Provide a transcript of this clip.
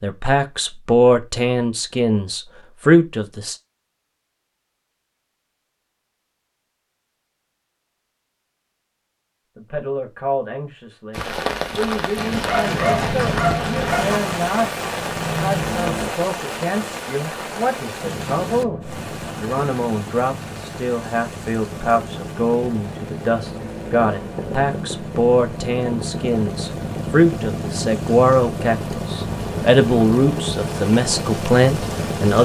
Their packs bore tanned skins, fruit of the The peddler called anxiously. "Will you give me some pistol? You dare not. I've not spoke against you. What is the trouble?" Geronimo dropped the still half-filled pouch of gold into the dust. "Got it. The packs bore tanned skins, fruit of the saguaro cactus, edible roots of the mescal plant, and other